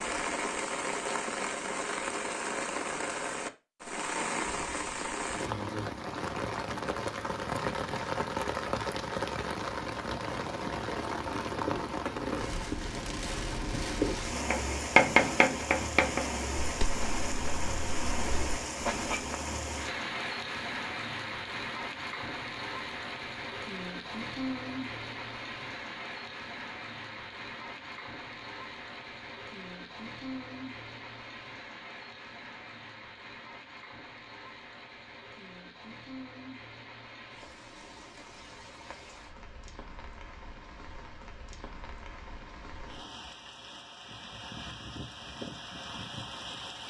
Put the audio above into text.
(no speech)